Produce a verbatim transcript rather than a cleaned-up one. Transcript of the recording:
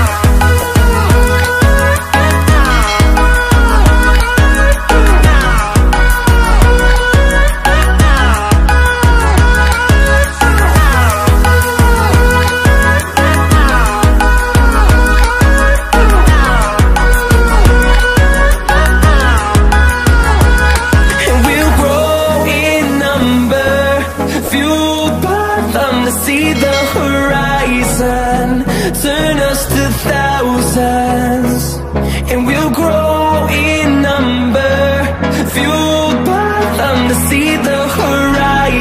See the horizon, turn us to thousands, and we'll grow in number, fueled by them to see the horizon.